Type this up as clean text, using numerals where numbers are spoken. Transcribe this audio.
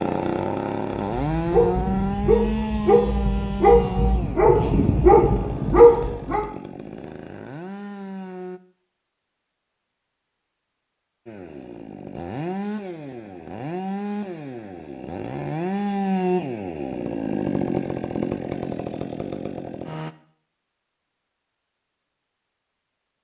(no speech)